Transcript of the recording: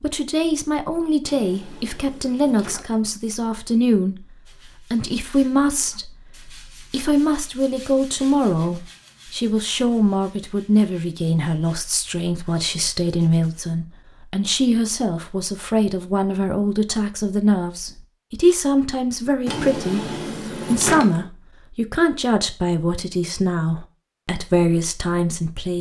But today is my only day if Captain Lennox comes this afternoon. And if I must really go tomorrow. She was sure Margaret would never regain her lost strength while she stayed in Milton, and she herself was afraid of one of her old attacks of the nerves. It is sometimes very pretty. In summer, you can't judge by what it is now, at various times and places.